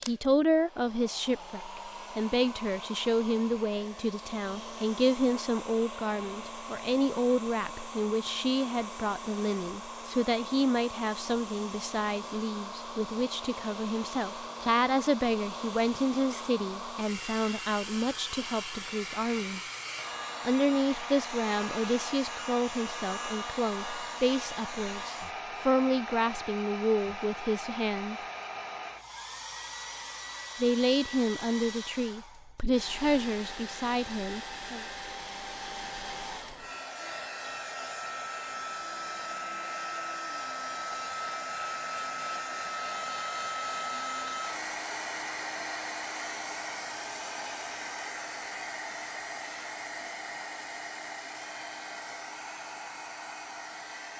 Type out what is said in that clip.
He told her of his shipwreck, and begged her to show him the way to the town, and give him some old garment, or any old wrap in which she had brought the linen, so that he might have something besides leaves with which to cover himself. Clad as a beggar he went into the city, and found out much to help the Greek army. Underneath this ram Odysseus curled himself and clung, face upwards, firmly grasping the wool with his hand. They laid him under the tree, put his treasures beside him,